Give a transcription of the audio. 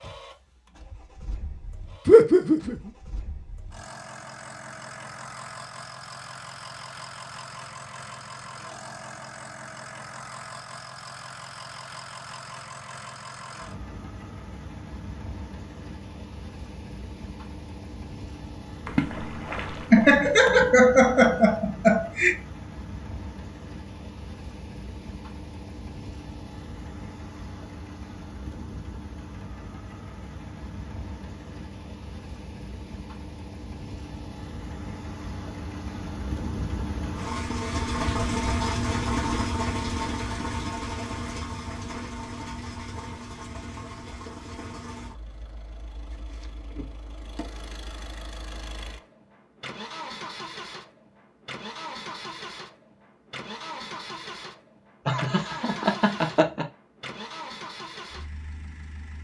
(no speech)